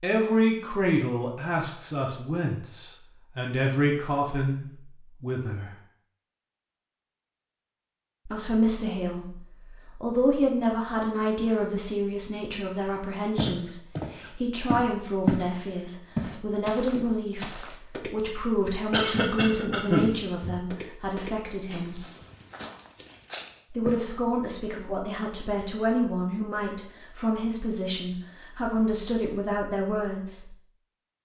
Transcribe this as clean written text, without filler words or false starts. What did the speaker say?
Every cradle asks us whence, and every coffin whither. As for Mr. Hale, although he had never had an idea of the serious nature of their apprehensions, he triumphed over their fears with an evident relief, which proved how much his glimpse into the nature of them had affected him. They would have scorned to speak of what they had to bear to anyone who might, from his position, have understood it without their words.